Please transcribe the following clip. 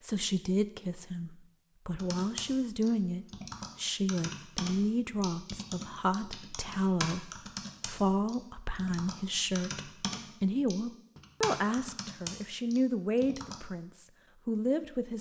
So she did kiss him, but while she was doing it, she let 3 drops of hot tallow fall upon his shirt, and he awoke. The girl asked her if she knew the way to the prince who lived with his